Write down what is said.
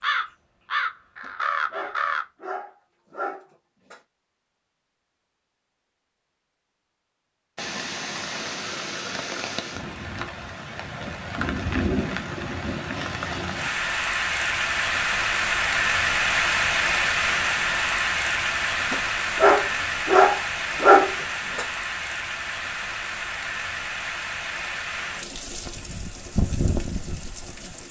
(no speech)